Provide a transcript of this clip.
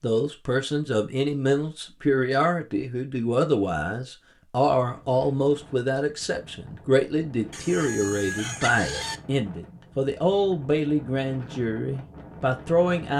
those persons of any mental superiority who do otherwise are, almost without exception, greatly deteriorated by it. Ended. For the Old Bailey grand jury, by throwing out